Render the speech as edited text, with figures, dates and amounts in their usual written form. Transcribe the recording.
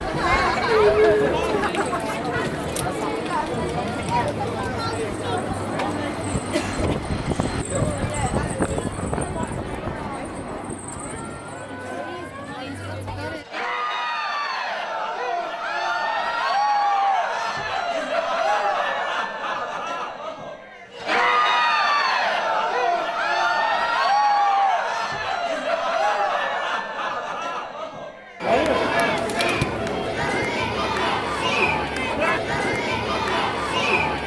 (no speech)